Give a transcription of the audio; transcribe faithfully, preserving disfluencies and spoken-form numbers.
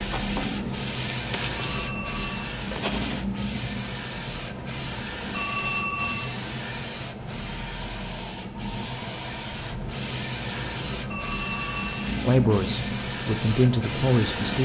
Whiteboards will continue to the polish the